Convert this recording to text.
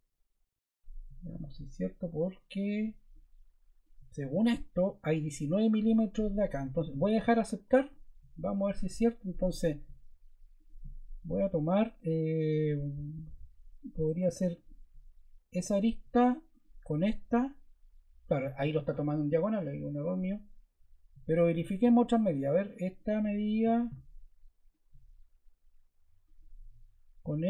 Ya no sé, ¿cierto? Porque según esto hay 19 milímetros de acá. Entonces voy a dejar aceptar. Vamos a ver si es cierto. Entonces voy a tomar, podría ser esa arista con esta. Claro, ahí lo está tomando en diagonal, hay un error mío. Pero verifiquemos otras medidas. A ver, esta medida con